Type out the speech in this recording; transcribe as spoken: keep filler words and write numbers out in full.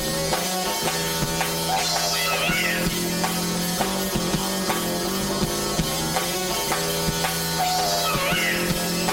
(no speech)